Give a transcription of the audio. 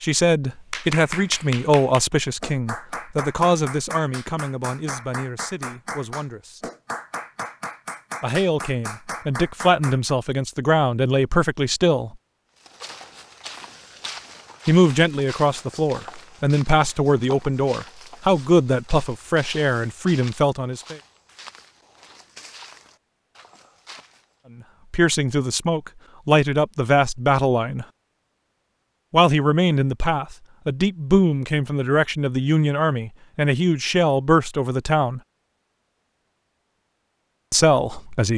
She said, "It hath reached me, O auspicious king, that the cause of this army coming upon Isbanir city was wondrous." A hail came, and Dick flattened himself against the ground and lay perfectly still. He moved gently across the floor, and then passed toward the open door. How good that puff of fresh air and freedom felt on his face. Piercing through the smoke, lighted up the vast battle line. While he remained in the path, a deep boom came from the direction of the Union army, and a huge shell burst over the town. As he